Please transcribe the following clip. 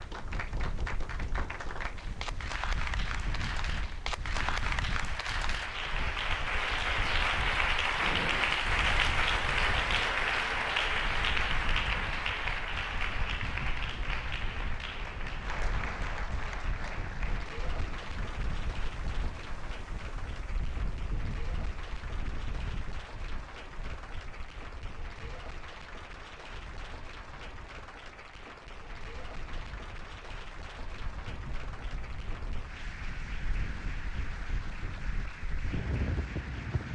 (no speech)